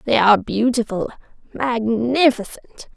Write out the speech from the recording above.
They are beautiful, magnificent.